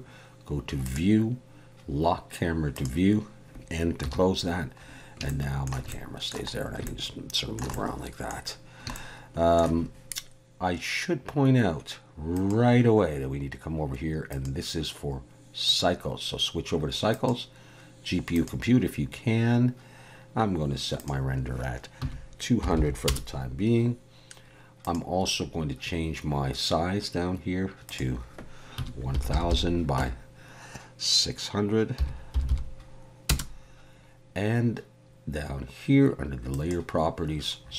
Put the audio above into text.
go to view, lock camera to view, and to close that. And now my camera stays there and I can just sort of move around like that. I should point out right away that we need to come over here, and this is for cycles. So switch over to cycles, GPU compute if you can. I'm going to set my render at 200 for the time being. I'm also going to change my size down here to 1000 by 600. And down here under the layer properties,